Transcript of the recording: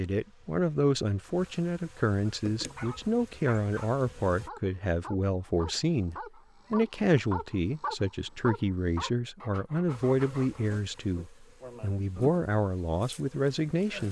it one of those unfortunate occurrences which no care on our part could have well foreseen, and a casualty, such as turkey raisers, are unavoidably heirs to, and we bore our loss with resignation.